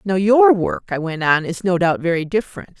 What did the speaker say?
Now, your work, I went on, is no doubt very different.